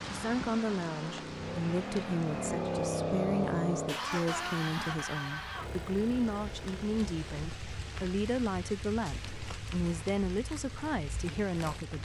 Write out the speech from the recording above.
She sank on the lounge and looked at him with such despairing eyes that tears came into his own. The gloomy March evening deepened. Alida lighted the lamp and was then a little surprised to hear a knock at the door.